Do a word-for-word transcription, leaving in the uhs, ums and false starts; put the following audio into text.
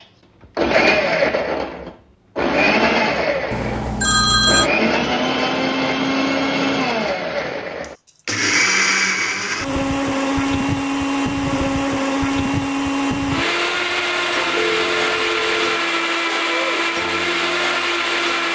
(no speech)